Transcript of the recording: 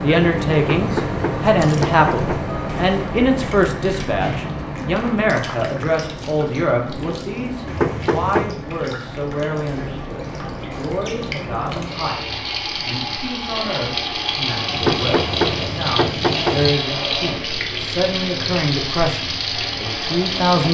The undertakings had ended happily, and in its first dispatch, Young America addressed Old Europe with these wise words so rarely understood: "Glory to God in the highest, and peace on earth to men of good will." Now, there is a deep, suddenly occurring depression with 3,000